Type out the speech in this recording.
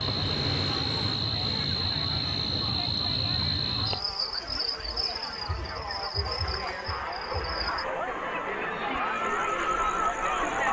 (no speech)